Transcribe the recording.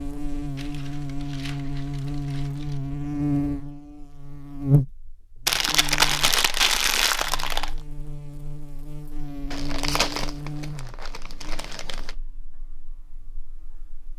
(no speech)